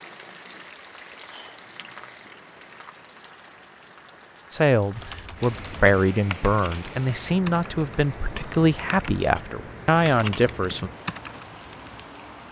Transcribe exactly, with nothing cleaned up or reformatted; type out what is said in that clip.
Sailed were buried and burned, and they seem not to have been particularly happy afterward. Ion differs from